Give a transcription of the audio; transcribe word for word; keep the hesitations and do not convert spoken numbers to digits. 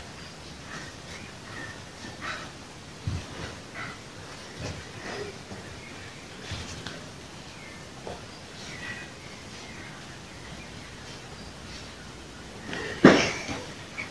(no speech)